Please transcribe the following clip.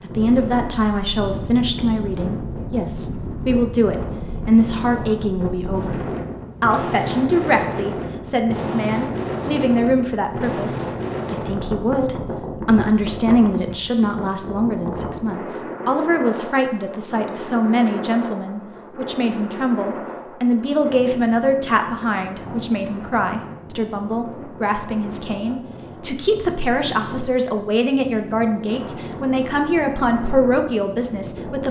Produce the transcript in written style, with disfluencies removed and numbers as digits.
At the end of that time I shall have finished my reading. Yes, we will do it, and this heart aching will be over." "I'll fetch him directly," said Mrs. Mann, leaving the room for that purpose. "I think he would, on the understanding that it should not last longer than 6 months." Oliver was frightened at the sight of so many gentlemen, which made him tremble, and the beadle gave him another tap behind, which made him cry. Mr. Bumble, grasping his cane, "To keep the parish officers awaiting at your garden gate, when they come here upon parochial business, with the